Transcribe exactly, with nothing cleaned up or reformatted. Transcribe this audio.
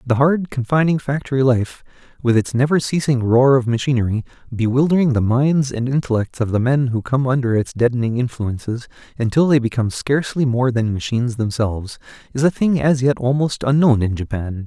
The hard, confining factory life, with its never-ceasing roar of machinery, bewildering the minds and intellects of the men who come under its deadening influences until they become scarcely more than machines themselves, is a thing as yet almost unknown in Japan.